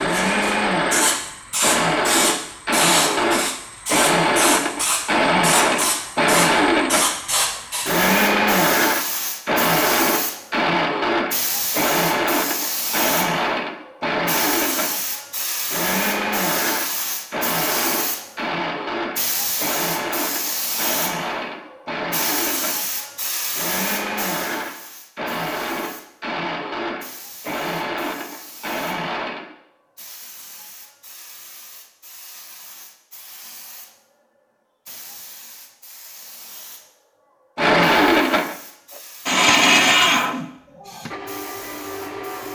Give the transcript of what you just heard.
(no speech)